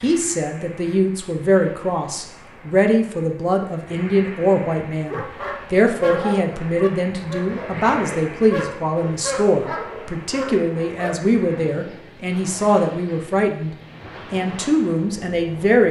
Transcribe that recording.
He said that the Utes were very cross, ready for the blood of Indian or white man. Therefore, he had permitted them to do about as they pleased while in the store, particularly as we were there, and he saw that we were frightened, and 2 rooms and a very